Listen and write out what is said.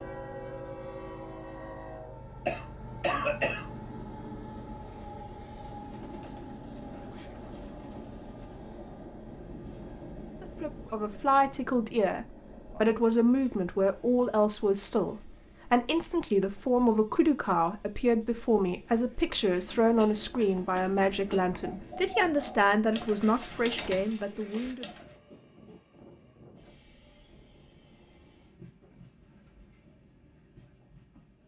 The flip of a fly-tickled ear, but it was a movement where all else was still, and instantly the form of a kudu cow appeared before me as a picture is thrown on a screen by a magic lantern. Did he understand that it was not fresh game but the wounded?